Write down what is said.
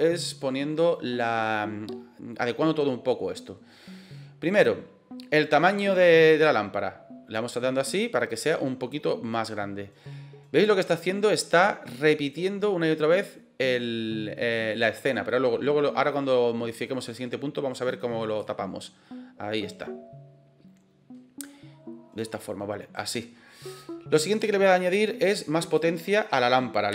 es poniendo adecuando todo un poco esto. Primero, el tamaño de la lámpara. Le vamos dando así para que sea un poquito más grande. ¿Veis lo que está haciendo? Está repitiendo una y otra vez la escena. Pero luego, ahora cuando modifiquemos el siguiente punto, vamos a ver cómo lo tapamos. Ahí está. De esta forma, vale, así. Lo siguiente que le voy a añadir es más potencia a la lámpara.